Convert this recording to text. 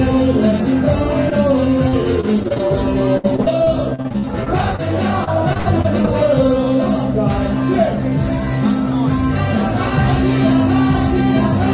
(no speech)